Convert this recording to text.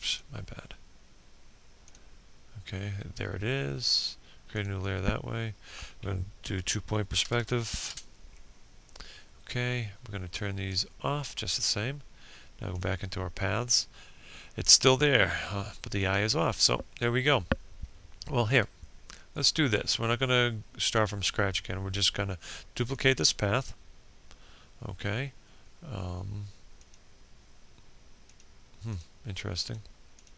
Oops, my bad. Okay, there it is. Create a new layer that way. I'm going to do 2-point perspective. Okay, we're going to turn these off just the same. Now go back into our paths. It's still there, but the eye is off. So there we go. Well, here, let's do this. We're not going to start from scratch again. We're just going to duplicate this path. Okay. Interesting.